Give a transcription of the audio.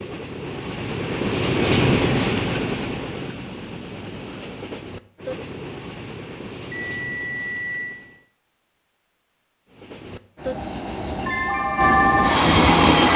(no speech)